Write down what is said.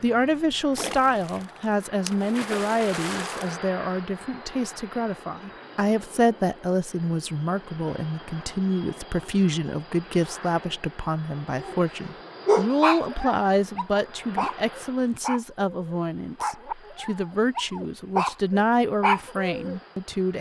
The artificial style has as many varieties as there are different tastes to gratify. I have said that Ellison was remarkable in the continuous profusion of good gifts lavished upon him by fortune. Rule applies but to the excellences of avoidance, to the virtues which deny or refrain, to